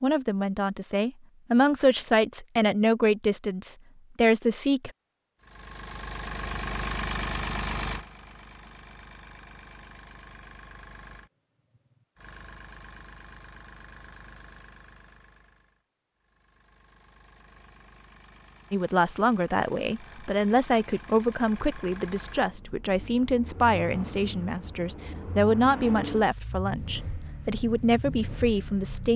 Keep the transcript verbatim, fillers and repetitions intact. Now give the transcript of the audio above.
One of them went on to say, "Among such sights, and at no great distance, there is the sea It would last longer that way, but unless I could overcome quickly the distrust which I seemed to inspire in station masters, there would not be much left for lunch. That he would never be free from the sting